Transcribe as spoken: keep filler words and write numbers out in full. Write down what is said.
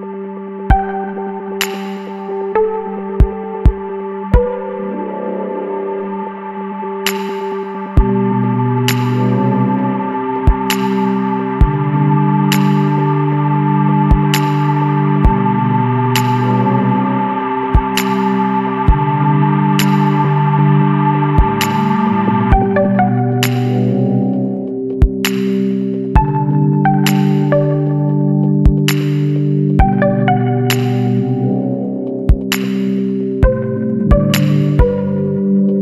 (no speech)